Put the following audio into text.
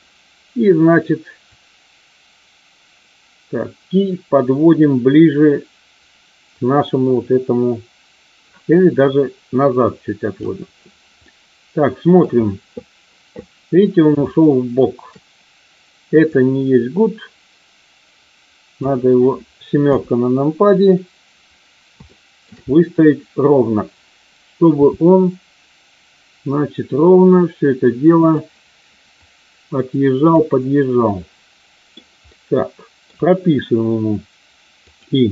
И значит, так, киль подводим ближе к нашему вот этому, или даже назад чуть отводим. Так, смотрим. Видите, он ушел в бок. Это не есть good. Надо его, семерка на нампаде, выставить ровно, чтобы он, значит, ровно все это дело отъезжал, подъезжал. Так, прописываем ему и